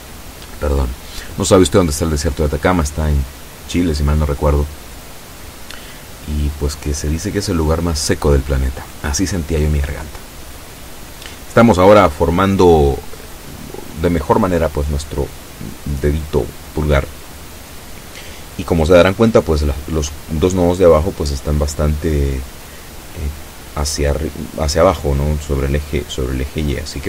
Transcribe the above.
Perdón. No sabe usted dónde está el desierto de Atacama, está en Chile, si mal no recuerdo. Y pues que se dice que es el lugar más seco del planeta. Así sentía yo en mi garganta. Estamos ahora formando de mejor manera pues nuestro dedito pulgar. Y como se darán cuenta, pues los dos nodos de abajo pues están bastante hacia abajo, ¿no? Sobre el eje Y. Así que